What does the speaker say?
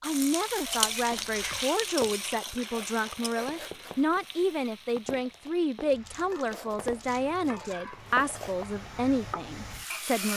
I never thought raspberry cordial would set people drunk, Marilla. Not even if they drank 3 big tumblerfuls as Diana did. Glassfuls of anything, said Marilla.